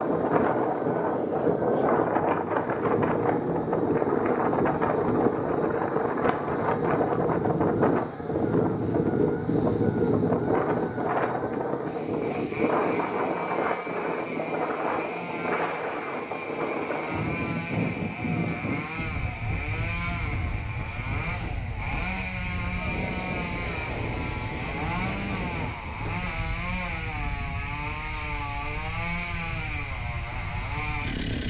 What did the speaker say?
(no speech)